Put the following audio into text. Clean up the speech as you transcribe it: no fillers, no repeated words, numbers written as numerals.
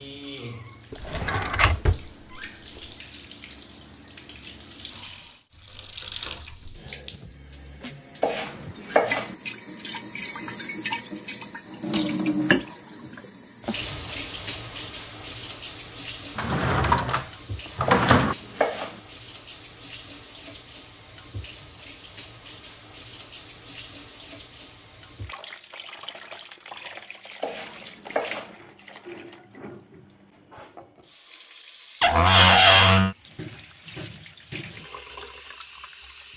(no speech)